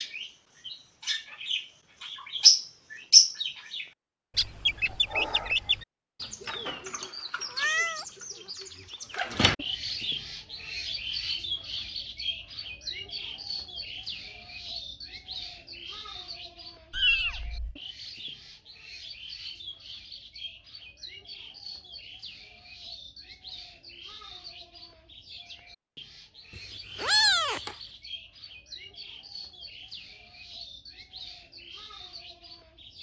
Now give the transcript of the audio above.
(no speech)